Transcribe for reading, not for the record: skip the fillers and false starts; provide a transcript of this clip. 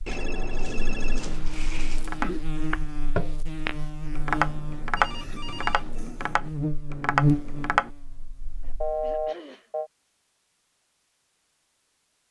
(no speech)